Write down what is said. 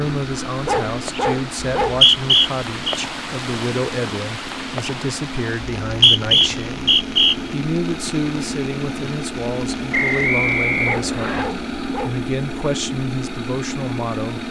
In the room of his aunt's house, Jude sat watching the cottage of the widow Edwin as it disappeared behind the nightshade. He knew that Sue was sitting within its walls equally lonely and disheartened, and again questioning his devotional motto,